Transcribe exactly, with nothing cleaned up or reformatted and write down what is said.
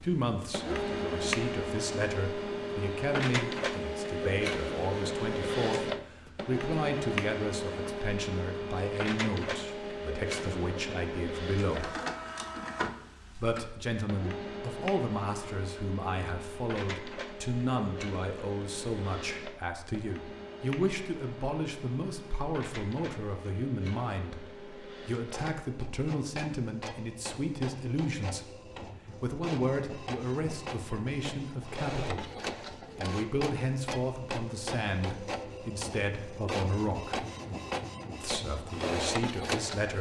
Two months after the receipt of this letter, the Academy, in its debate of August twenty-fourth, replied to the address of its pensioner by a note, the text of which I give below. But, gentlemen, of all the masters whom I have followed, to none do I owe so much as to you. You wish to abolish the most powerful motor of the human mind. You attack the paternal sentiment in its sweetest illusions. With one word, you arrest the formation of capital, and we build henceforth upon the sand instead of on a rock. After the receipt of this letter,